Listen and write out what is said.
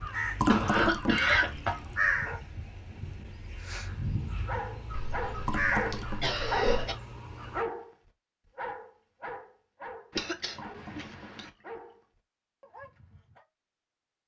(no speech)